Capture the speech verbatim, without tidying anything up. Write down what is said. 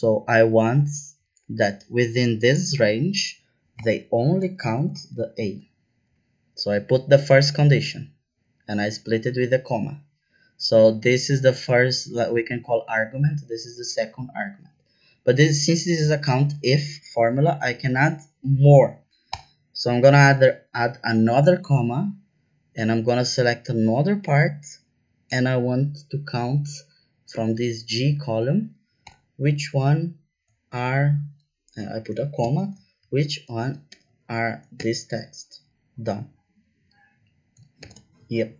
So I want that within this range, they only count the A. So I put the first condition and I split it with a comma. So this is the first that we can call argument. This is the second argument. But this, since this is a count if formula, I can add more. So I'm gonna add, add another comma, and I'm gonna select another part, and I want to count from this G column which one are, I put a comma, which one are this text. Done. Yep.